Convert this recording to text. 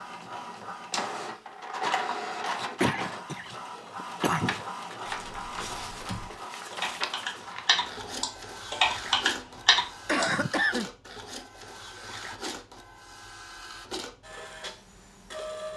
(no speech)